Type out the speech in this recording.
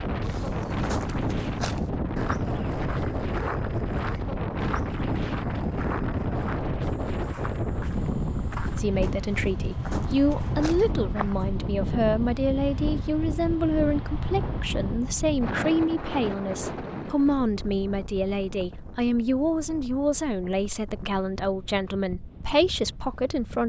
She made that entreaty. "You a little remind me of her, my dear lady. You resemble her in complexion, the same creamy paleness. Command me, my dear lady. I am yours and yours only," said the gallant old gentleman. "Spacious pocket in front